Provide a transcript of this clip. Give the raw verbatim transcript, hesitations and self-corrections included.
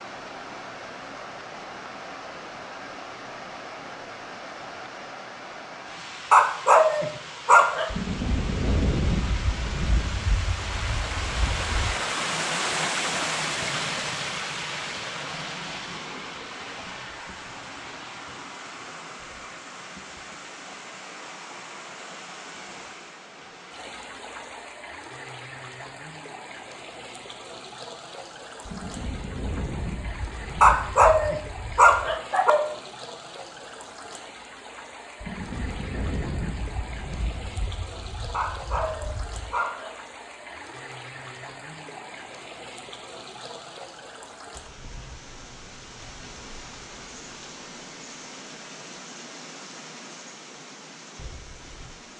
(no speech)